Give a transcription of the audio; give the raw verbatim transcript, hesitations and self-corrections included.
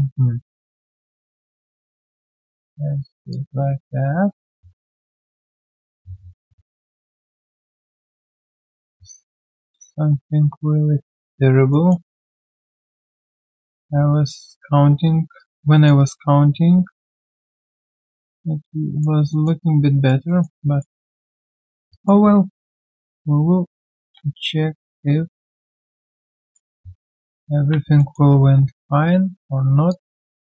Mm-hmm. Let's do it like that. Something really terrible. I was counting, when I was counting, it was looking a bit better, but oh well, we will check if everything will went fine or not.